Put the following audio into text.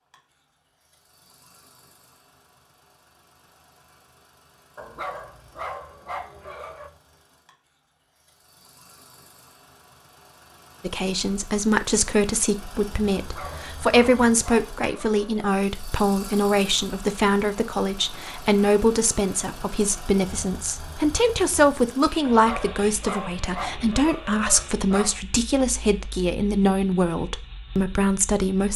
Occasions as much as courtesy would permit, for everyone spoke gratefully in ode, poem and oration of the founder of the college and noble dispenser of his beneficence. Content yourself with looking like the ghost of a waiter, and don't ask for the most ridiculous headgear in the known world. My brown study most